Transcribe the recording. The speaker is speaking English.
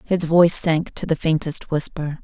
His voice sank to the faintest whisper.